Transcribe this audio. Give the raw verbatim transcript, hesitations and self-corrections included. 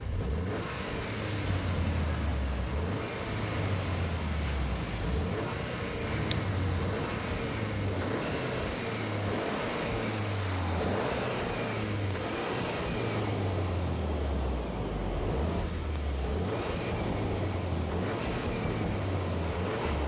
(no speech)